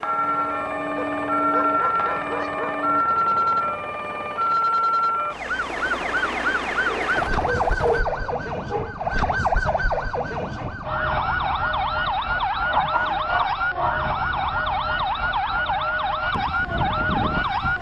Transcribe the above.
(no speech)